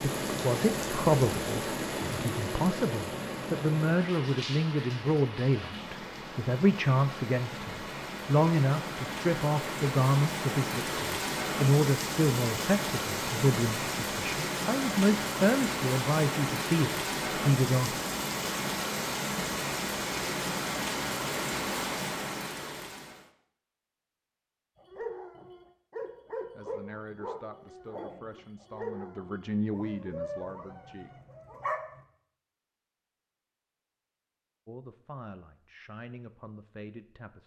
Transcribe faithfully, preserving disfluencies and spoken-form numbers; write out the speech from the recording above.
Was it probable, even possible, that the murderer would have lingered in broad daylight, with every chance against him, long enough to strip off the garments of his victim, in order still more effectively to hoodwink suspicion? I would most earnestly advise you to see it, read it on. Stopped the still fresh installment of the Virginia Weed in his larboard cheek. Or the firelight shining upon the faded tapestry